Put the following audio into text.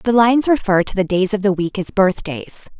The lines refer to the days of the week as birthdays.